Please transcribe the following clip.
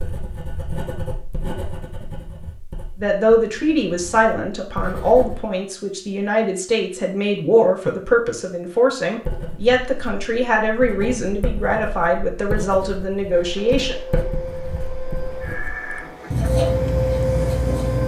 that though the treaty was silent upon all the points which the United States had made war for the purpose of enforcing, yet the country had every reason to be gratified with the result of the negotiation.